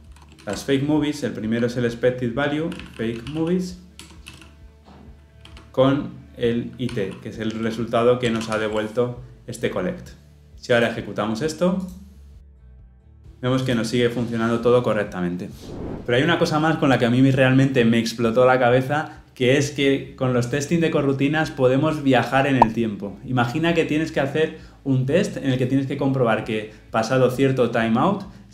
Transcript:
Las fake movies, el primero es el expected value, fake movies, con el IT, que es el resultado que nos ha devuelto este collect. Si ahora ejecutamos esto, vemos que nos sigue funcionando todo correctamente. Pero hay una cosa más con la que a mí realmente me explotó la cabeza, que es que con los testing de corrutinas podemos viajar en el tiempo. Imagina que tienes que hacer un test en el que tienes que comprobar que pasado cierto timeout